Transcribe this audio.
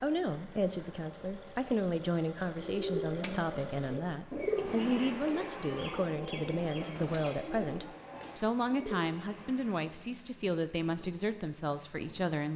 Oh no, answered the counselor. I can only join in conversations on this topic and on that, as indeed one must do according to the demands of the world at present. So long a time husband and wife cease to feel that they must exert themselves for each other in